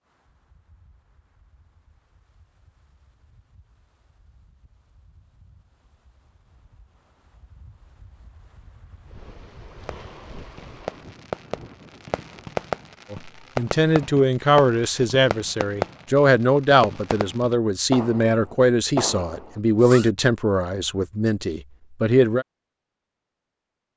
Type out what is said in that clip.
Intended to encowardice his adversary, Joe had no doubt but that his mother would see the matter quite as he saw it, and be willing to temporize with Minty. But he had